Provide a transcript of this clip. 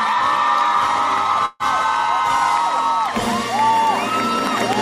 (no speech)